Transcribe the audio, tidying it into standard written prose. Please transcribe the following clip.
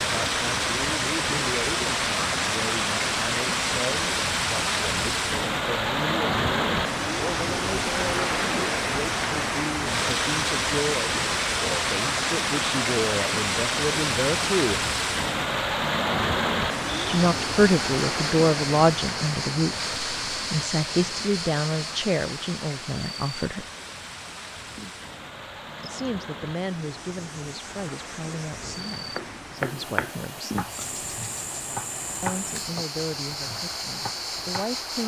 She knocked furtively at the door of a lodging under the roof, and sat hastily down on a chair which an old man offered her. "It seems that the man who has given her his fright is prowling outside," said his wife nervously. Balancing the mobility of her husband, the wife came